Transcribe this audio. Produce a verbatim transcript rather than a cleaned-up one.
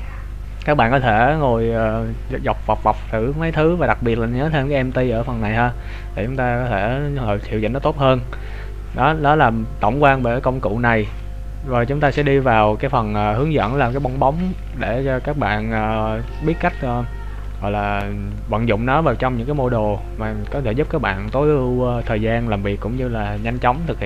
Các bạn có thể ngồi uh, dọc vọc vọc thử mấy thứ, và đặc biệt là nhớ thêm cái empty ở phần này ha, để chúng ta có thể hiệu chỉnh nó tốt hơn. Đó, đó là tổng quan về công cụ này. Rồi chúng ta sẽ đi vào cái phần uh, hướng dẫn làm cái bong bóng để cho các bạn uh, biết cách uh, gọi là vận dụng nó vào trong những cái mô đồ mà có thể giúp các bạn tối ưu uh, thời gian làm việc cũng như là nhanh chóng thực hiện